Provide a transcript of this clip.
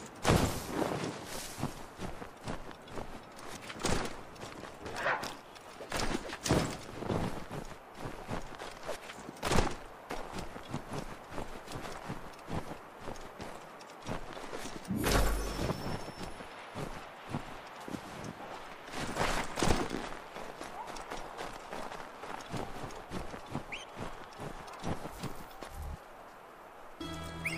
(no speech)